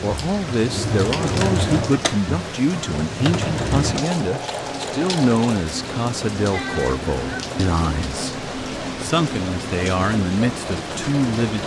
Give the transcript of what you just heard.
For all this, there are those who could conduct you to an ancient hacienda, still known as Casa del Corvo. Eyes, sunken as they are in the midst of two livid